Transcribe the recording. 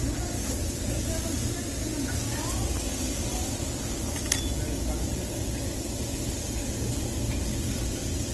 (no speech)